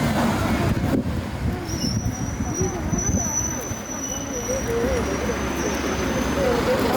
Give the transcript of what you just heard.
(no speech)